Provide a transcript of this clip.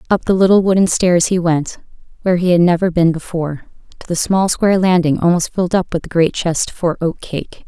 Up the little wooden stairs he went, where he had never been before, to the small square landing almost filled up with the great chest for oat cake.